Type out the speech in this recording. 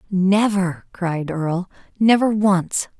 "Never!" cried Earl. "Never once.